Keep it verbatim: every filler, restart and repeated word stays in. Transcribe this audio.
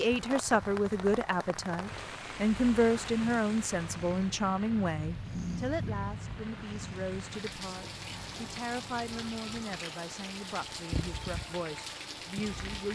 ate her supper with a good appetite, and conversed in her own sensible and charming way, till at last, when the beast rose to depart, he terrified her more than ever by saying abruptly in his gruff voice, "Beauty, will